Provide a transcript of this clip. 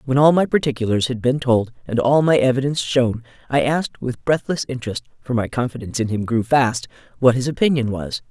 When all my particulars had been told and all my evidence shown, I asked with breathless interest, for my confidence in him grew fast, what his opinion was.